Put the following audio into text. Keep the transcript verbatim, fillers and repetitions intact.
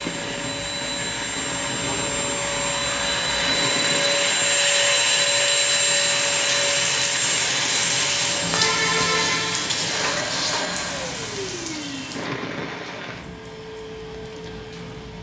(no speech)